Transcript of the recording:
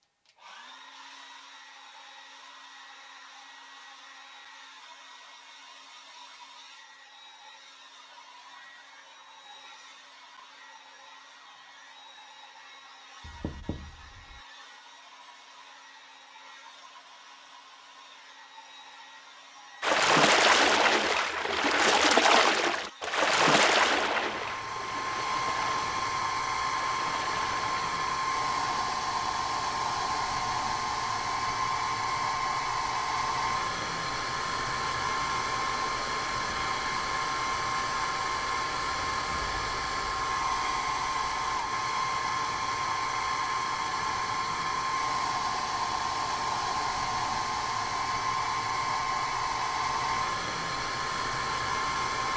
(no speech)